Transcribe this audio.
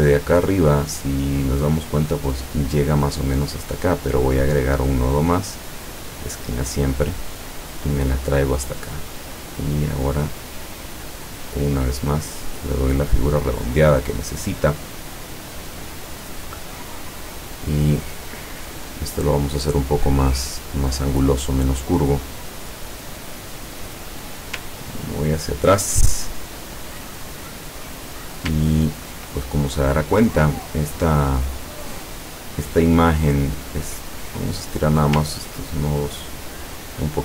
De acá arriba, si nos damos cuenta, pues llega más o menos hasta acá, pero voy a agregar un nodo más, esquina siempre, y me la traigo hasta acá. Y ahora una vez más le doy la figura redondeada que necesita, y esto lo vamos a hacer un poco más anguloso, menos curvo. Voy hacia atrás y pues como se dará cuenta, esta imagen vamos a estirar nada más estos nodos un poco